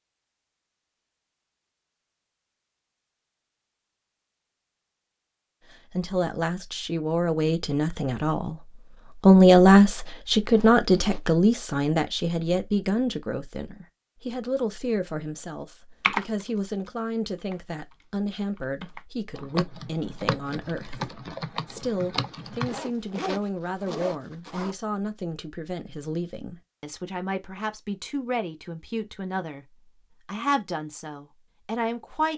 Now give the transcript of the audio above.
until at last she wore away to nothing at all. Only, alas, she could not detect the least sign that she had yet begun to grow thinner. He had little fear for himself, because he was inclined to think that, unhampered, he could whip anything on earth. Still, things seemed to be growing rather warm, and he saw nothing to prevent his leaving. Which I might perhaps be too ready to impute to another. I have done so, and I am quite